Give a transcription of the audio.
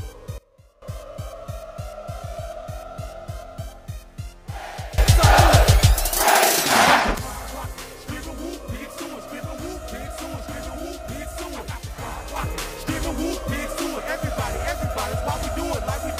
(no speech)